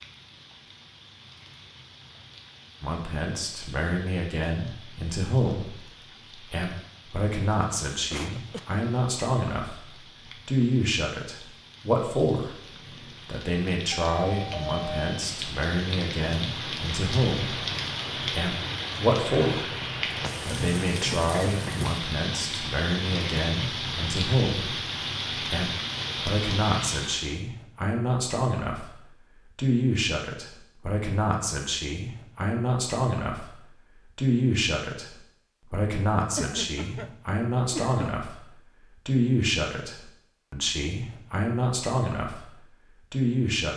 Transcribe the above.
Month hence to marry me again, into whom? But I cannot, said she. I am not strong enough. Do you shut it. What for? That they may try a month hence to marry me again, into whom? What for? That they may try a month hence to marry me again, into whom? But I cannot, said she. I am not strong enough. Do you shut it. But I cannot, said she. I am not strong enough. Do you shut it. But I cannot, said she. I am not strong enough. Do you shut it. And she, I am not strong enough. Do you shut it.